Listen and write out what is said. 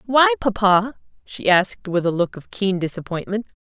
"Why, Papa?" she asked with a look of keen disappointment.